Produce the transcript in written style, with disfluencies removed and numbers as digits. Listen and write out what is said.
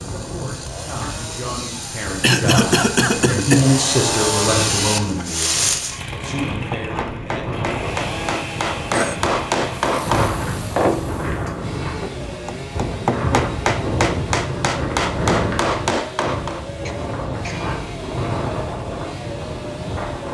Of course, Johnny's parents died. He and his sister were left alone in the world. She prepared.